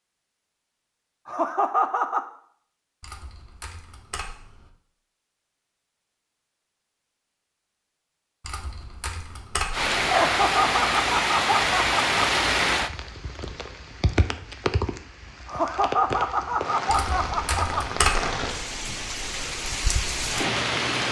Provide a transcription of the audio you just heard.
(no speech)